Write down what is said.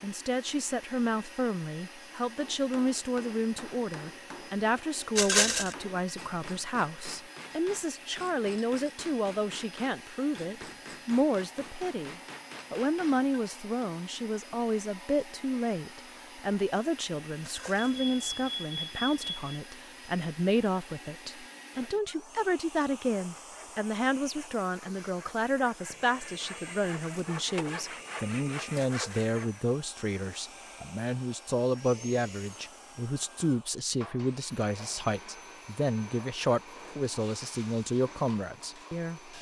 Instead, she set her mouth firmly, helped the children restore the room to order, and after school went up to Isaac Cropper's house. And Mrs. Charlie knows it too, although she can't prove it. More's the pity. But when the money was thrown, she was always a bit too late, and the other children, scrambling and scuffling, had pounced upon it and had made off with it. And don't you ever do that again. And the hand was withdrawn, and the girl clattered off as fast as she could run in her wooden shoes. An Englishman is there with those traitors, a man who is tall above the average, or who stoops as if he would disguise his height. Then give a sharp whistle as a signal to your comrades. Here,